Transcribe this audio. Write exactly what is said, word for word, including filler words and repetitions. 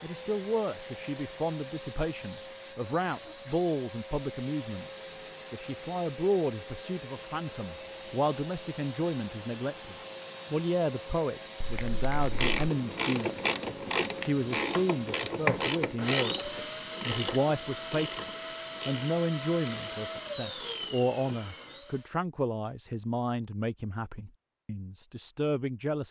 It is still worse if she be fond of dissipation, of routs, balls and public amusements, if she fly abroad in pursuit of a phantom, while domestic enjoyment is neglected. Molière the poet was endowed with eminent genius. He was esteemed as the first wit in Europe, but his wife was faithless, and no enjoyment or success or honour could tranquillise his mind and make him happy. Disturbing jealousy